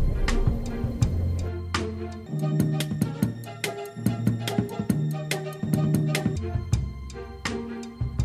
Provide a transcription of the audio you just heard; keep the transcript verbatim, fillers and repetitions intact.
(no speech)